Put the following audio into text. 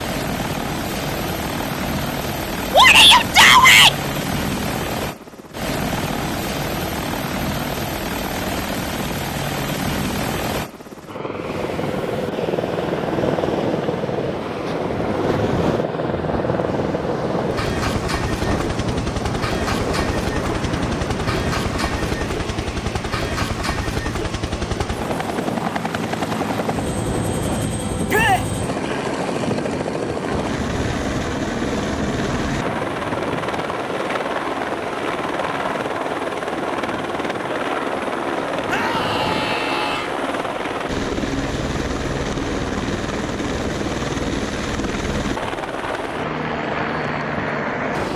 What are you doing?